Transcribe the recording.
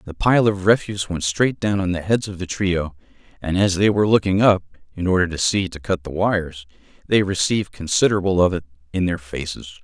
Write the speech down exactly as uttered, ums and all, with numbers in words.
The pile of refuse went straight down on the heads of the trio, and as they were looking up, in order to see to cut the wires, they received considerable of it in their faces.